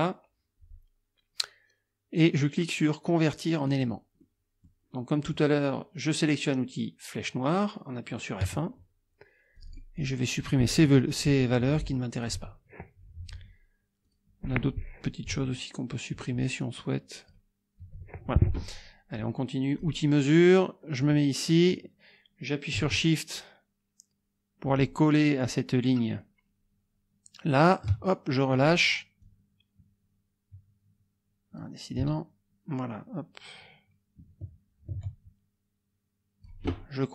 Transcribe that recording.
et je clique sur convertir en élément. Donc comme tout à l'heure, je sélectionne l'outil flèche noire en appuyant sur F1 et je vais supprimer ces valeurs qui ne m'intéressent pas. On a d'autres petites choses aussi qu'on peut supprimer si on souhaite. Voilà. Allez, on continue. Outil mesure, je me mets ici, j'appuie sur Shift pour aller coller à cette ligne là, hop, je relâche. Ah, décidément, voilà, hop. Je